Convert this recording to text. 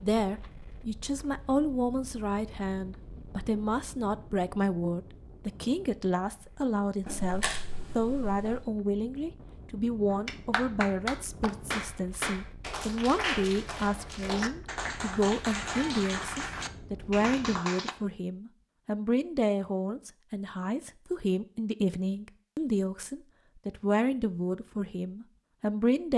There, you choose my old woman's right hand, but I must not break my word. The king at last allowed himself, though rather unwillingly, to be won over by a red spirit's consistency, and one day asked Rin to go and kill the oxen that were in the wood for him, and bring their horns and hides to him in the evening. Kill the oxen that were in the wood for him, and bring